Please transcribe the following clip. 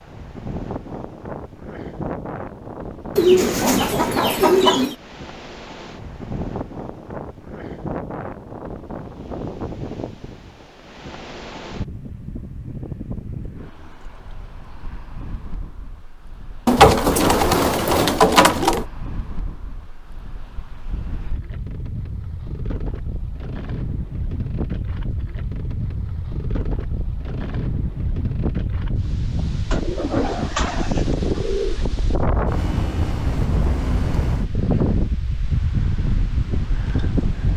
(no speech)